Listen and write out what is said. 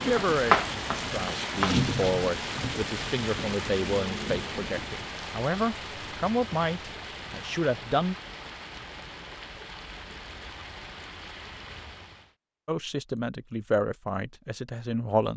Liberate! Klaus leaning forward, with his fingers on the table and his face projected. However, come what might, I should have done. So systematically verified as it has in Holland.